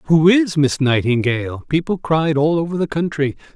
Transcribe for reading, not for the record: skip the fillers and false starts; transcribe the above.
Who is Miss Nightingale? People cried all over the country.